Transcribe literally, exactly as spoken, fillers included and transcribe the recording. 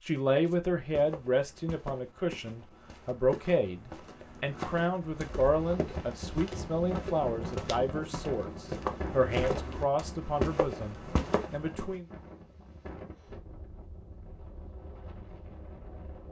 She lay with her head resting upon a cushion of brocade, and crowned with a garland of sweet-smelling flowers of divers sorts, her hands crossed upon her bosom, and between